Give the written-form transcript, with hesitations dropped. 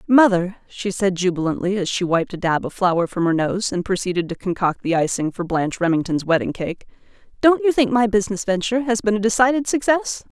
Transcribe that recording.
"Mother," she said jubilantly as she wiped a dab of flour from her nose and proceeded to concoct the icing for Blanche Remington's wedding cake, "don't you think my business venture has been a decided success?"